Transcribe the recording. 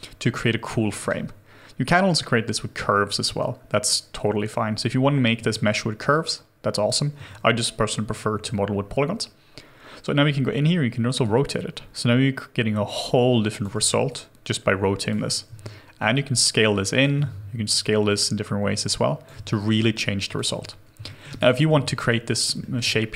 to create a cool frame. You can also create this with curves as well. That's totally fine. So if you want to make this mesh with curves, that's awesome. I just personally prefer to model with polygons. So now we can go in here, you can also rotate it. So now you're getting a whole different result just by rotating this. And you can scale this in, you can scale this in different ways as well to really change the result. Now, if you want to create this shape